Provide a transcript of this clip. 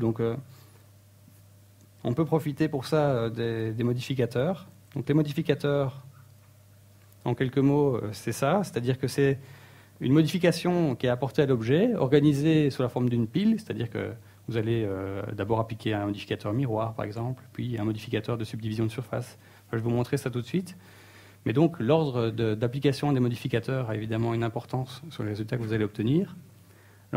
Donc on peut profiter pour ça des modificateurs. Donc les modificateurs, en quelques mots, c'est ça, c'est-à-dire que c'est une modification qui est apportée à l'objet, organisée sous la forme d'une pile, c'est-à-dire que vous allez d'abord appliquer un modificateur miroir, par exemple, puis un modificateur de subdivision de surface. Enfin, je vais vous montrer ça tout de suite. Mais donc, l'ordre d'application des modificateurs a évidemment une importance sur les résultats que vous allez obtenir.